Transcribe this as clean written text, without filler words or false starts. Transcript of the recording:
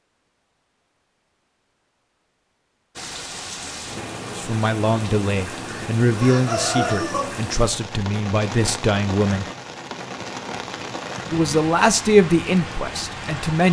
For my long delay in revealing the secret entrusted to me by this dying woman. It was the last day of the inquest, and to many